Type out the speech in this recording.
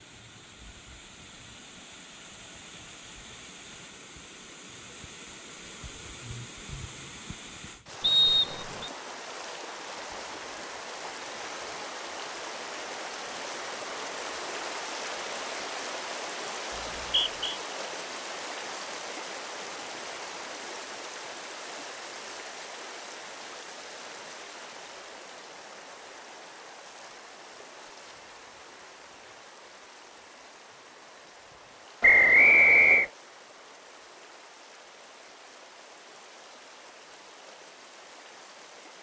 (no speech)